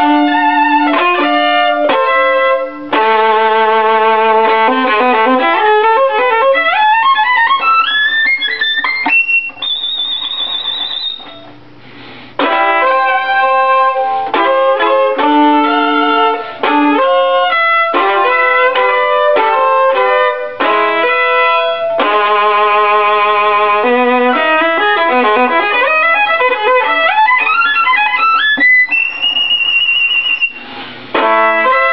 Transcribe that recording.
(no speech)